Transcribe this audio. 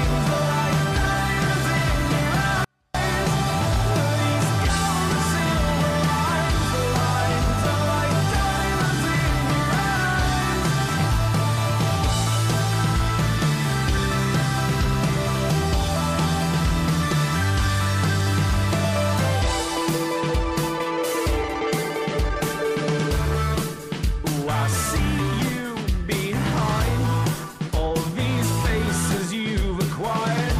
(no speech)